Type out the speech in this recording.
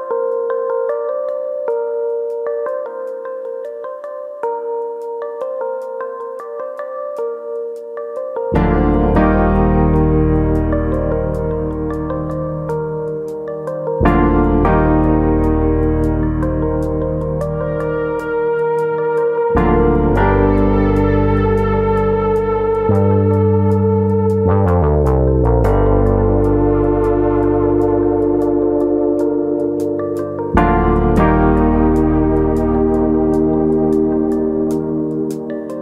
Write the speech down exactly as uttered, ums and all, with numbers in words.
(no speech)